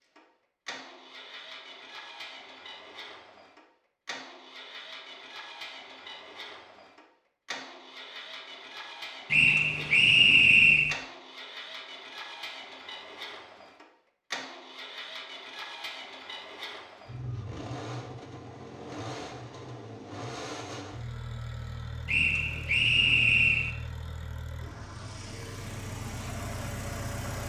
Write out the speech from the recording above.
(no speech)